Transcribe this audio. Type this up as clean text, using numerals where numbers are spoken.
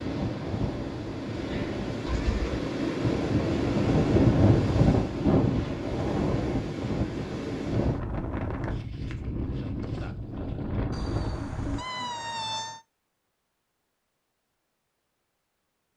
(no speech)